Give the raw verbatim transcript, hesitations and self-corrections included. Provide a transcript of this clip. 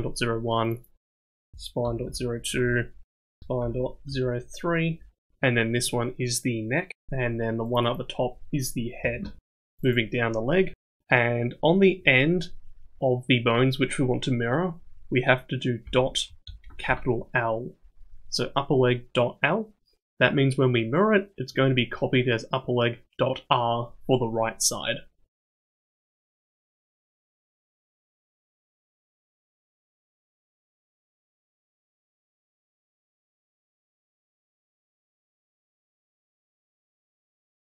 dot zero one, spine dot zero two, spine dot zero three, and then this one is the neck, and then the one at the top is the head. Moving down the leg, and on the end of the bones which we want to mirror, we have to do dot capital L. So upper leg dot L. That means when we mirror it, it's going to be copied as upper leg dot R for the right side.